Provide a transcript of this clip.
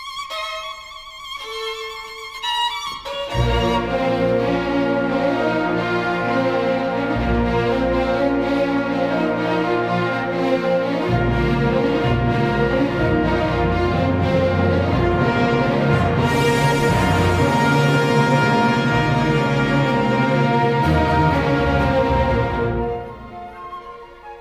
(no speech)